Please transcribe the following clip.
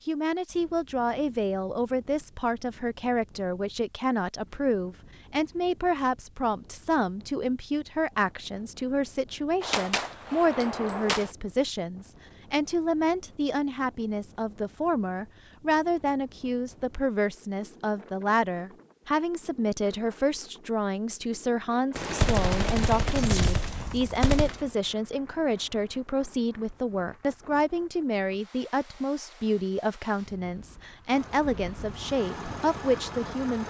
humanity will draw a veil over this part of her character which it cannot approve, and may perhaps prompt some to impute her actions to her situation more than to her dispositions, and to lament the unhappiness of the former rather than accuse the perverseness of the latter. Having submitted her first drawings to Sir Hans Sloane and Dr. Mead, these eminent physicians encouraged her to proceed with the work, ascribing to Mary the utmost beauty of countenance and elegance of shape of which the human